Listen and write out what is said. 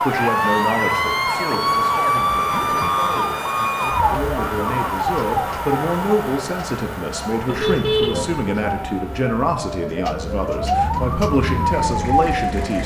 which you have no knowledge of. So it's a starting point. The innate reserve, but a more noble sensitiveness made her shrink from assuming an attitude of generosity in the eyes of others by publishing Tessa's relation to T.C.